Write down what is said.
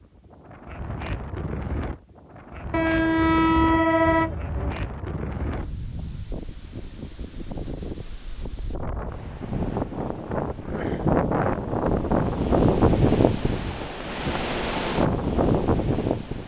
(no speech)